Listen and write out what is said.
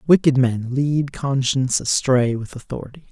Wicked men lead conscience astray with authority.